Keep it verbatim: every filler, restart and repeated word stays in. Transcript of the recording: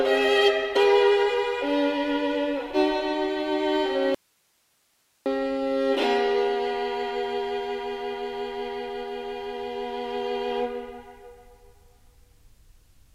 (no speech)